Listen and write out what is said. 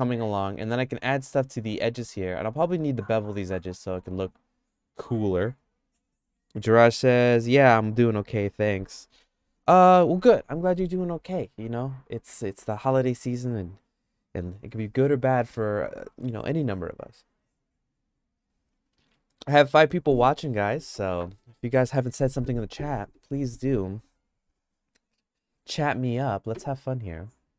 coming along, and then I can add stuff to the edges here, and I'll probably need to bevel these edges so it can look cooler. Jiraj says, yeah, I'm doing okay, thanks. Well, good. I'm glad you're doing okay. You know, it's the holiday season, and it can be good or bad for you know, any number of us. I have 5 people watching, guys, so if you guys haven't said something in the chat, please do. Chat me up. Let's have fun here.